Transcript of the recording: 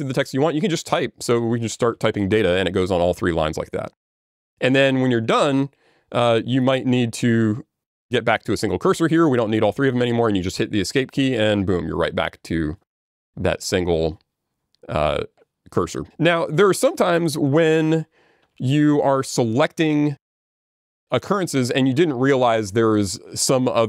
the text you want, you can just type. So we can just start typing data and it goes on all 3 lines like that. And then when you're done, you might need to get back to a single cursor here. We don't need all 3 of them anymore. And you just hit the escape key and boom, you're right back to that single cursor. Now, there are some times when you are selecting occurrences and you didn't realize there is some other